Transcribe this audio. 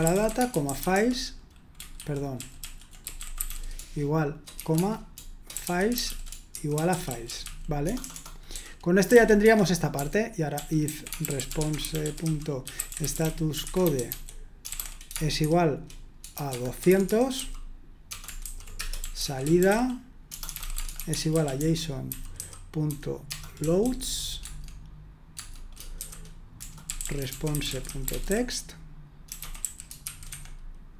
la data, coma files, perdón, igual, coma files, igual a files, ¿vale? Con esto ya tendríamos esta parte. Y ahora if response.statuscode es igual a 200, salida es igual a json.loads response.text